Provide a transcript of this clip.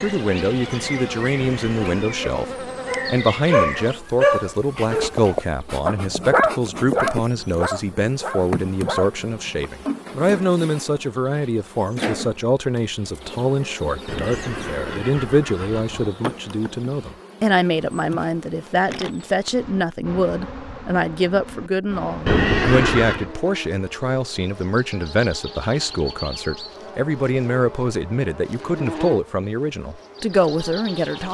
Through the window, you can see the geraniums in the window shelf, and behind them, Jeff Thorpe with his little black skull cap on and his spectacles drooped upon his nose as he bends forward in the absorption of shaving. But I have known them in such a variety of forms, with such alternations of tall and short, dark and fair, that individually I should have much ado to know them. And I made up my mind that if that didn't fetch it, nothing would, and I'd give up for good and all. And when she acted Portia in the trial scene of The Merchant of Venice at the high school concert, everybody in Mariposa admitted that you couldn't have pulled it from the original. To go with her and get her talking.